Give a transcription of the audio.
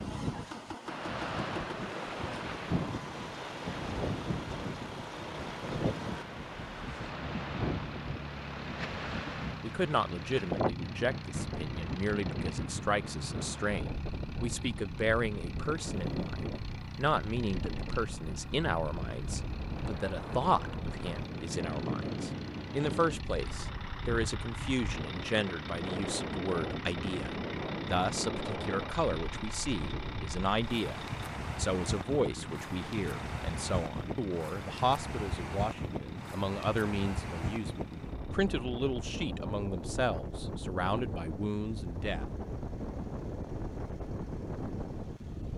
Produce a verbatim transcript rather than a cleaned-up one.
We could not legitimately reject this opinion merely because it strikes us as strange. We speak of bearing a person in mind, not meaning that the person is in our minds, but that a thought of him is in our minds. In the first place, there is a confusion engendered by the use of the word idea. Thus, a particular color which we see is an idea. So is a voice which we hear, and so on. Or, the hospitals of Washington, among other means of amusement, printed a little sheet among themselves, surrounded by wounds and death.